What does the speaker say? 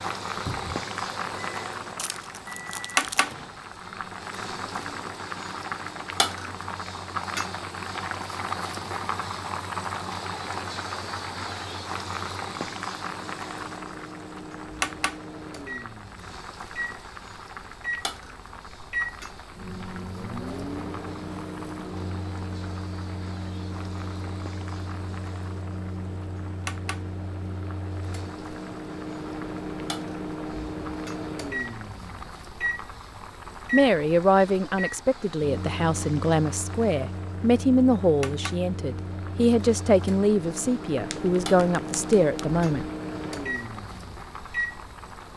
Mary, arriving unexpectedly at the house in Glamis Square, met him in the hall as she entered. He had just taken leave of Sepia, who was going up the stair at the moment.